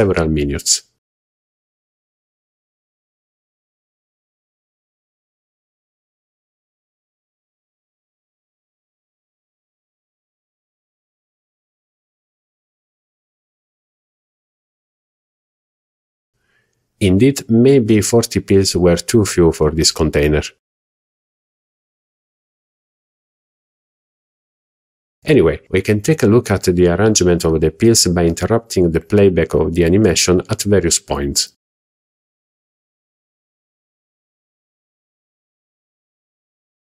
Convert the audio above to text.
several minutes. Indeed, maybe 40 pills were too few for this container. Anyway, we can take a look at the arrangement of the pills by interrupting the playback of the animation at various points.